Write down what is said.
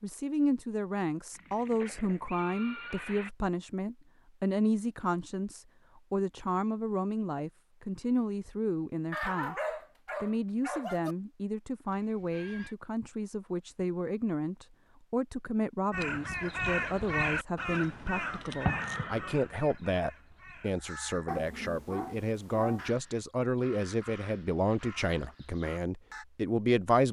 receiving into their ranks all those whom crime, the fear of punishment, an uneasy conscience, or the charm of a roaming life continually threw in their path. They made use of them either to find their way into countries of which they were ignorant, or to commit robberies which would otherwise have been impracticable. I can't help that, answered Servadac sharply. It has gone just as utterly as if it had belonged to China. Command, it will be advisable